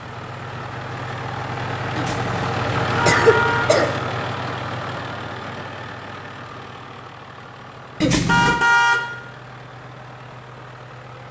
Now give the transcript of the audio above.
(no speech)